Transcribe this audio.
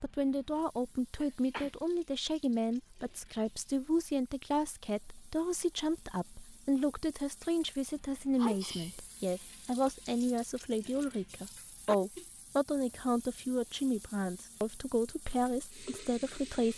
But when the door opened to admit not only the Shaggy Man, but Scraps the Woozy and the Glass Cat, Dorothy jumped up and looked at her strange visitors in amazement. Yes, I was envious of Lady Ulrika. Oh, not on account of you or Jimmy Brand, to go to Paris instead of retracing